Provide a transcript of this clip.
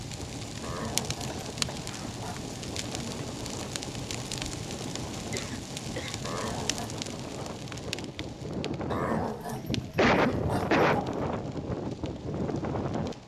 (no speech)